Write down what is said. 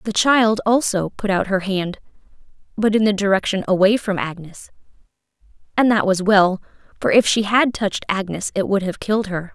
The child also put out her hand, but in the direction away from Agnes. And that was well, for if she had touched Agnes, it would have killed her.